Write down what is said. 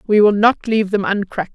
We will not leave them uncracked.